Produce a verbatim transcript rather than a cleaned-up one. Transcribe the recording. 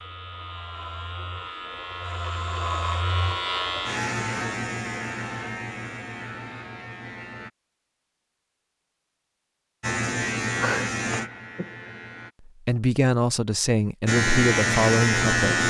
and began also to sing and repeated the following couplet.